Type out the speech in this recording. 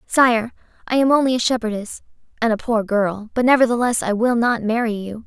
Sire, I am only a shepherdess, and a poor girl, but nevertheless I will not marry you.